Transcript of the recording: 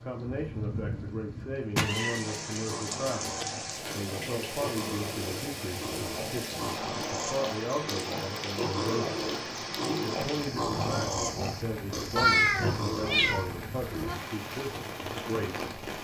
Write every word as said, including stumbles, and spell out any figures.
Combination effect is a great saving in the one with commercial traffic. And the third party due to the decrease is partly alcohol and innovation. It's only the fact that the intent is to the country to keep this great.